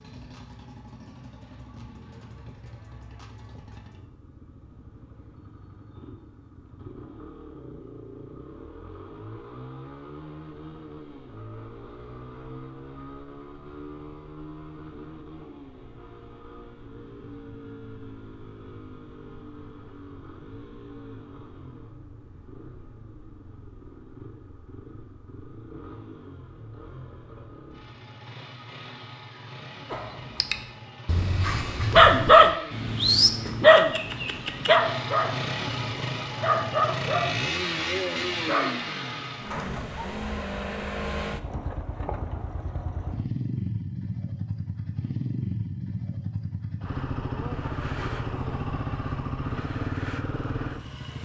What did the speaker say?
(no speech)